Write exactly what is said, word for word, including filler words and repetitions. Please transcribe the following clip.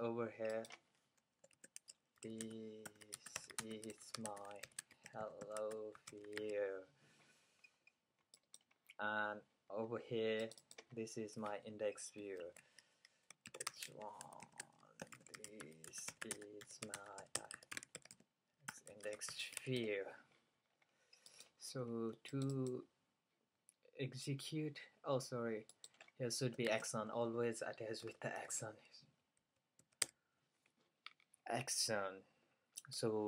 over here. This is my hello view, and over here this is my index view. Which one? This is my index view. So to execute, oh sorry, here should be Axon, always attached with the Axon. Axon. So